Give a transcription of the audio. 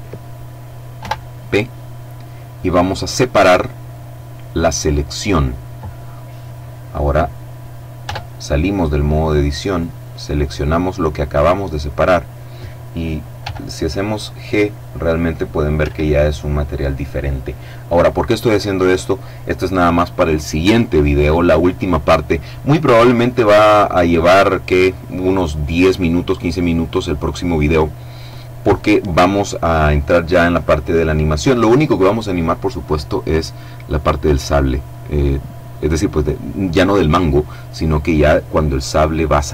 P, y vamos a separar la selección. Ahora salimos del modo de edición, seleccionamos lo que acabamos de separar, y si hacemos G, realmente pueden ver que ya es un material diferente. Ahora, ¿por qué estoy haciendo esto? Esto es nada más para el siguiente video, la última parte. Muy probablemente va a llevar que unos 10 minutos, 15 minutos el próximo video, porque vamos a entrar ya en la parte de la animación. Lo único que vamos a animar, por supuesto, es la parte del sable, es decir, pues ya no del mango, sino que ya cuando el sable va a